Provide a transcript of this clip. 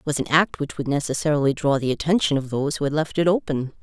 was an act which would necessarily draw the attention of those who had left it open.